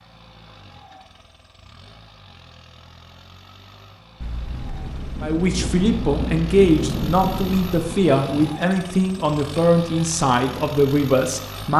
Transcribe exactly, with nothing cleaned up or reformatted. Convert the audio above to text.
By which Filippo engaged not to interfere with anything on the front inside of the rivers.